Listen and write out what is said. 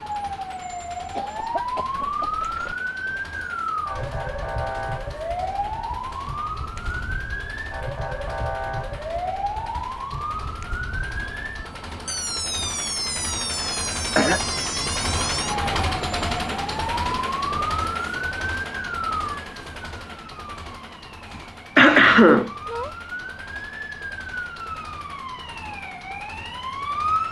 (no speech)